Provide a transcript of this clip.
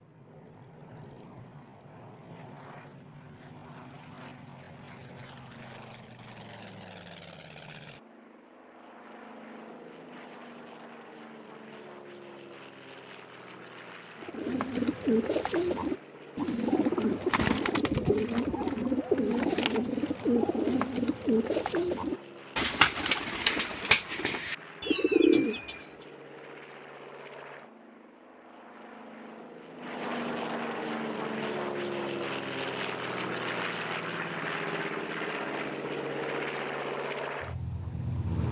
(no speech)